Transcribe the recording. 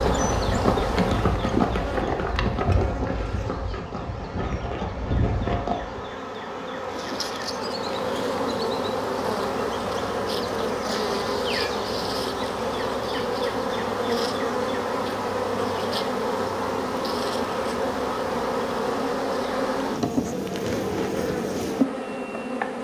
(no speech)